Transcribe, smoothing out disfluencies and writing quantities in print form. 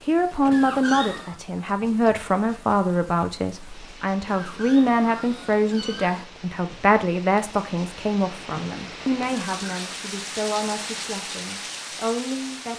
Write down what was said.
Hereupon Mother nodded at him, having heard from her father about it, and how 3 men had been frozen to death, and how badly their stockings came off from them. He may have meant to be so unlucky flatting, only that